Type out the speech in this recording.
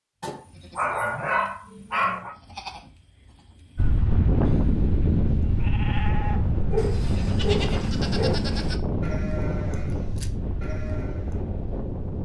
(no speech)